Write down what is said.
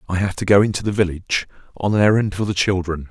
I have to go into the village on an errand for the children.